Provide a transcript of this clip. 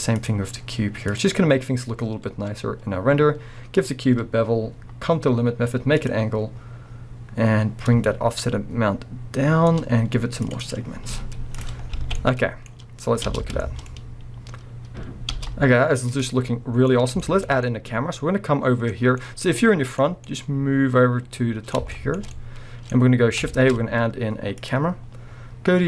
Same thing with the cube here. It's just going to make things look a little bit nicer in our render. Give the cube a bevel, come to the limit method, make it angle, and bring that offset amount down and give it some more segments. Okay, so let's have a look at that. Okay, it's just looking really awesome. So let's add in the camera. So we're going to come over here. So if you're in the front, just move over to the top here. And we're going to go Shift A, we're going to add in a camera. Go to